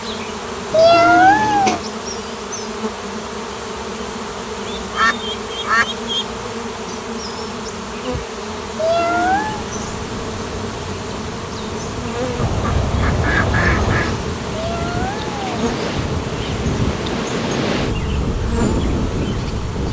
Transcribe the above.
(no speech)